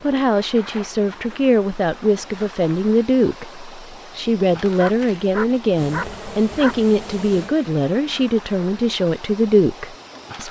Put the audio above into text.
But how should she serve Tregear without risk of offending the Duke? She read the letter again and again, and thinking it to be a good letter, she determined to show it to the Duke.